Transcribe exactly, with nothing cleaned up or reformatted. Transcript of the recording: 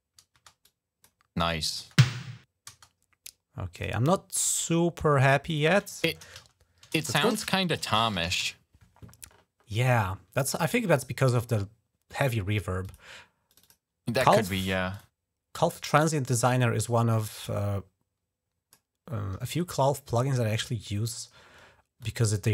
Nice. Okay, I'm not super happy yet. It, it sounds kind of Tomish. Yeah, that's. I think that's because of the heavy reverb. That Calf, could be, yeah. Calf Transient Designer is one of uh, uh, a few Calf plugins that I actually use because it, they